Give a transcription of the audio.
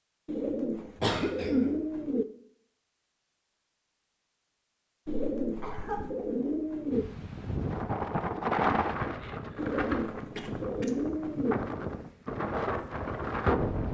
(no speech)